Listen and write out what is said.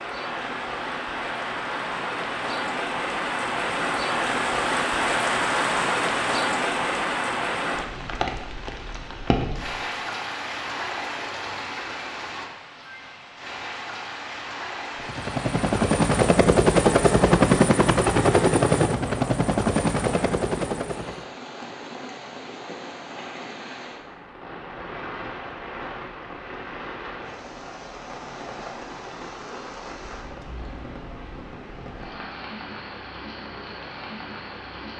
(no speech)